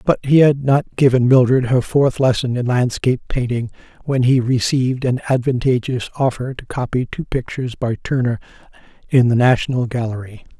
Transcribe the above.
But he had not given Mildred her 4th lesson in landscape painting when he received an advantageous offer to copy 2 pictures by Turner in the National Gallery.